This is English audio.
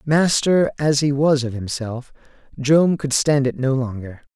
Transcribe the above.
Master as he was of himself, Joam could stand it no longer.